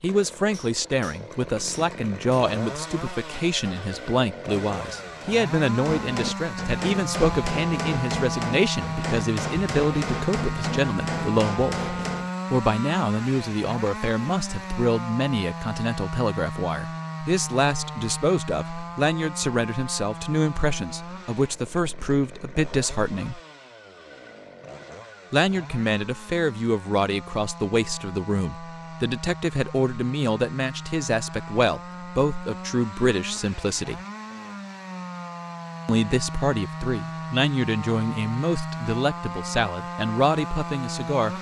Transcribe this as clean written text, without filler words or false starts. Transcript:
He was frankly staring, with a slackened jaw and with stupefaction in his blank blue eyes. He had been annoyed and distressed, had even spoke of handing in his resignation because of his inability to cope with this gentleman, the lone wolf. For by now, the news of the Auber affair must have thrilled many a continental telegraph wire. This last disposed of, Lanyard surrendered himself to new impressions, of which the first proved a bit disheartening. Lanyard commanded a fair view of Roddy across the waist of the room. The detective had ordered a meal that matched his aspect well, both of true British simplicity. Only this party of three, Lanyard enjoying a most delectable salad, and Roddy puffing a cigar,